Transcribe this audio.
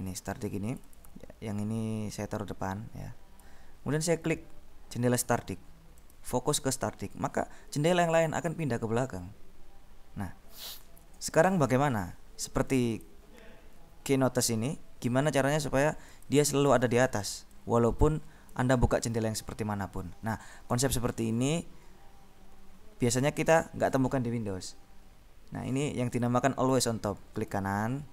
Ini start disk ini, yang ini saya taruh depan ya. Kemudian saya klik jendela start disk, fokus ke start disk, maka jendela yang lain akan pindah ke belakang. Nah, sekarang bagaimana? Seperti Keynote ini, gimana caranya supaya dia selalu ada di atas walaupun Anda buka jendela yang seperti manapun. Nah, konsep seperti ini biasanya kita nggak temukan di Windows. Nah, ini yang dinamakan always on top. Klik kanan,